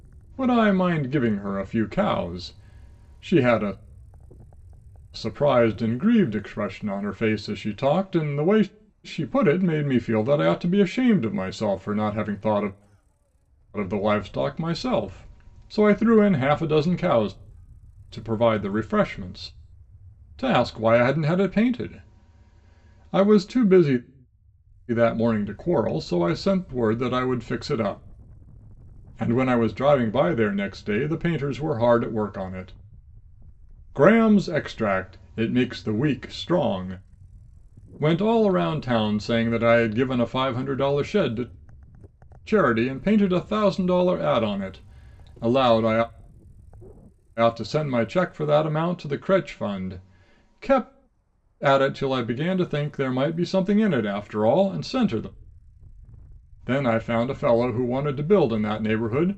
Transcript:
Would I mind giving her a few cows? She had a surprised and grieved expression on her face as she talked, and the way she put it made me feel that I ought to be ashamed of myself for not having thought of the livestock myself. So I threw in half a dozen cows to provide the refreshments, to ask why I hadn't had it painted. I was too busy that morning to quarrel, so I sent word that I would fix it up. And when I was driving by there next day, the painters were hard at work on it. Graham's Extract, It Makes the Weak Strong, went all around town saying that I had given a $500 shed to charity and painted a $1,000 ad on it. Aloud, I ought to send my check for that amount to the Kretsch Fund. Kept at it till I began to think there might be something in it after all, and sent her them. Then I found a fellow who wanted to build in that neighborhood,